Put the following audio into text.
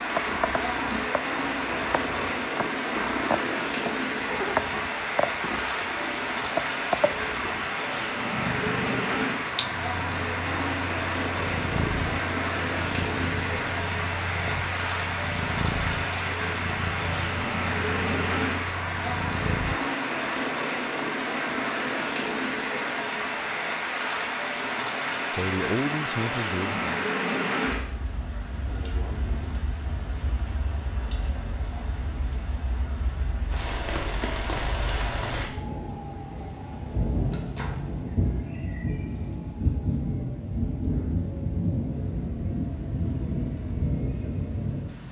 So the old enchanter lives